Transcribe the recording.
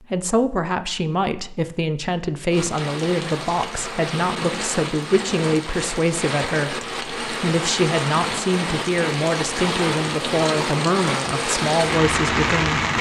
And so perhaps she might, if the enchanted face on the lid of the box had not looked so bewitchingly persuasive at her, and if she had not seemed to hear more distinctly than before the murmur of small voices within.